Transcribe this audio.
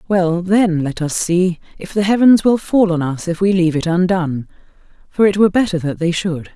Well, then let us see if the heavens will fall on us if we leave it undone, for it were better that they should.